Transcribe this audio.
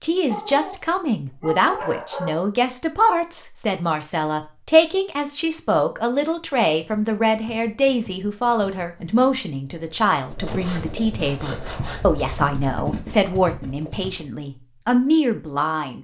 "Tea is just coming, without which no guest departs," said Marcella, taking as she spoke a little tray from the red-haired Daisy who followed her, and motioning to the child to bring the tea-table. "Oh yes, I know," said Wharton impatiently. "A mere blind.